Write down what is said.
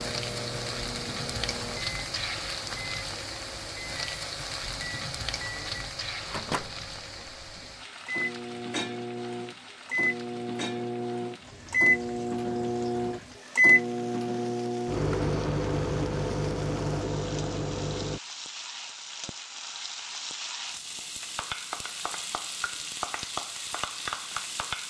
(no speech)